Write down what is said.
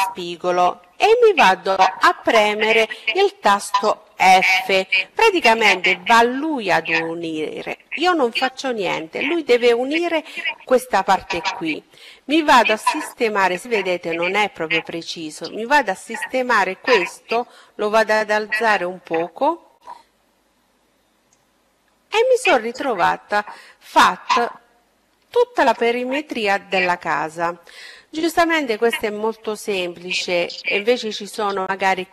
spigolo e mi vado a premere il tasto F. Praticamente va lui ad unire, io non faccio niente, lui deve unire questa parte qui. Mi vado a sistemare, se vedete non è proprio preciso, mi vado a sistemare questo, lo vado ad alzare un poco e mi sono ritrovata fatta tutta la perimetria della casa. Giustamente questo è molto semplice, e invece ci sono magari